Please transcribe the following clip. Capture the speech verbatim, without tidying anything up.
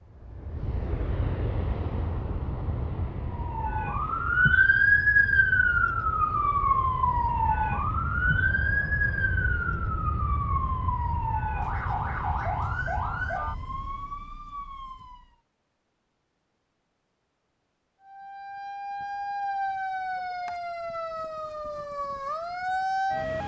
(no speech)